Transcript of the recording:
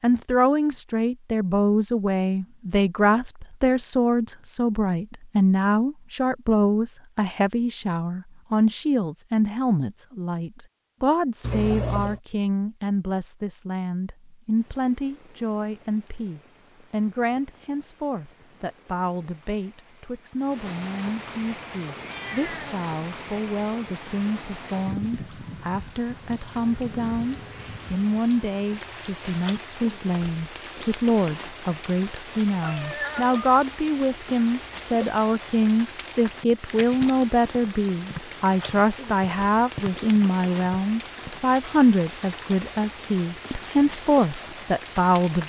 And throwing straight their bows away, They grasp their swords so bright; And now sharp blows a heavy shower On shields and helmets light. God save our King, and bless this land In plenty, joy, and peace; And grant henceforth that foul debate 'Twixt noblemen may cease. This vow full well the King performed, After at Humbledown In one day 50 knights were slain, With lords of great renown. "Now God be with him," said our King, "Sith it will no better be. I trust I have within my realm 500 as good as he. Henceforth that foul debate